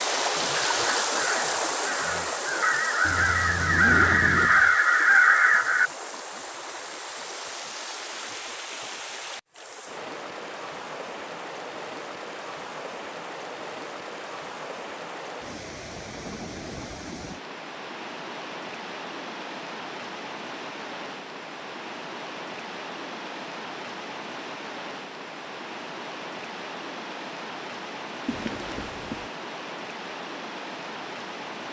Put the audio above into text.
(no speech)